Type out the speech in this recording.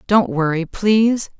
Don't worry, please.